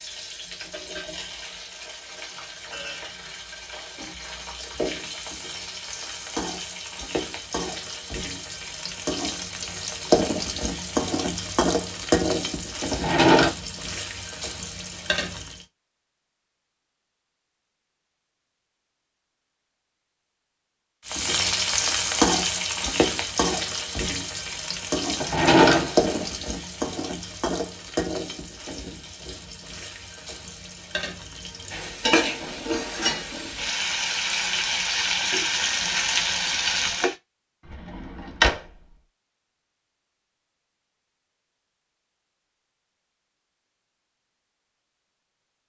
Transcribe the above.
(no speech)